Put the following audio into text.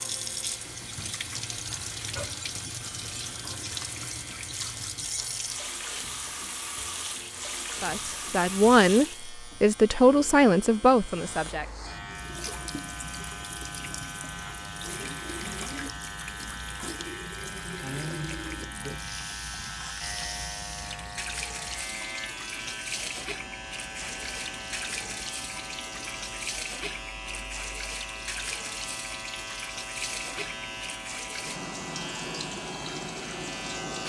Thus, that one is the total silence of both on the subject.